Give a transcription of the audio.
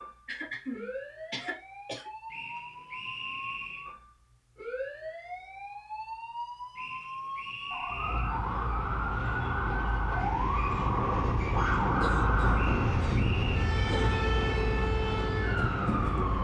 (no speech)